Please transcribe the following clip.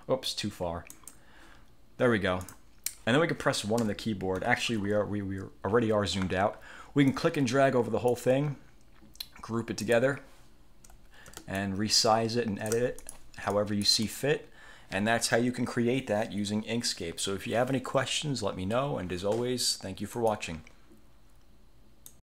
Oops, too far. There we go. And then we can press 1 on the keyboard. Actually, we already are zoomed out. We can click and drag over the whole thing, group it together, and resize it and edit it however you see fit. And that's how you can create that using Inkscape. So if you have any questions, let me know. And as always, thank you for watching.